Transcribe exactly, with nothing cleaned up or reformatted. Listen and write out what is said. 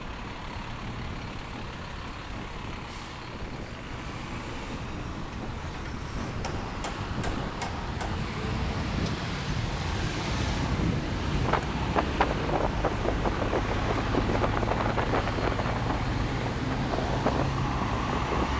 (no speech)